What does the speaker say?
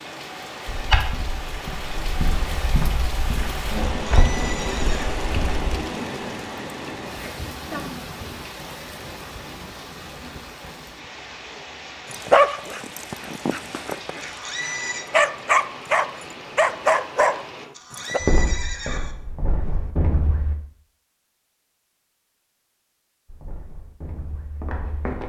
(no speech)